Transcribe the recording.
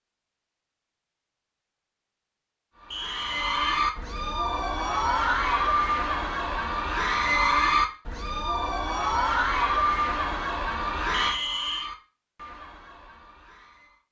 (no speech)